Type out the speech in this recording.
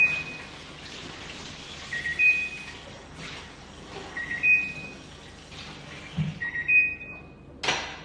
(no speech)